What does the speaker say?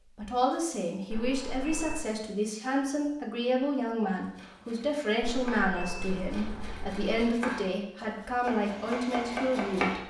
But all the same, he wished every success to this handsome, agreeable young man, whose deferential manners to him, at the end of the day, had come like ointment to a wound.